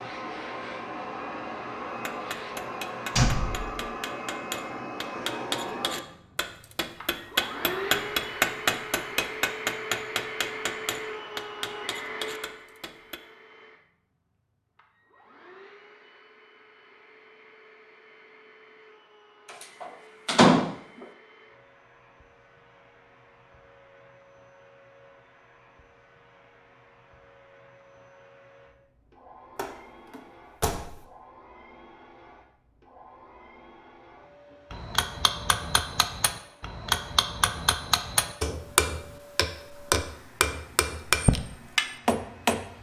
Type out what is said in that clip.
(no speech)